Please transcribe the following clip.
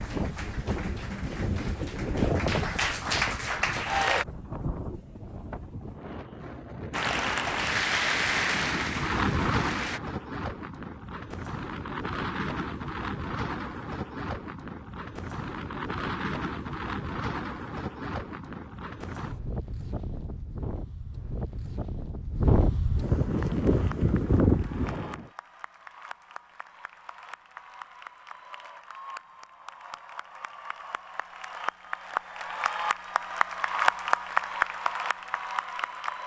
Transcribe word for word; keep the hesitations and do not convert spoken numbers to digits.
(no speech)